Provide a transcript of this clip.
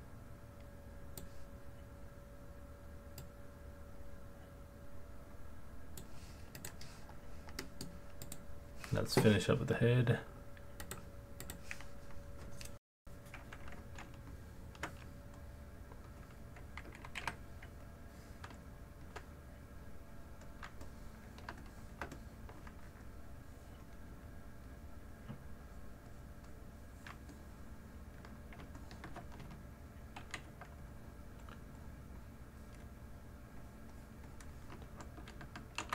Let's finish up with the head.